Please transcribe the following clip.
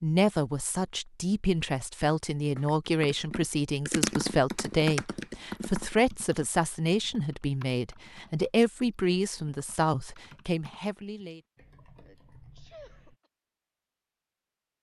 Never was such deep interest felt in the inauguration proceedings as was felt today, for threats of assassination had been made, and every breeze from the south came heavily laden.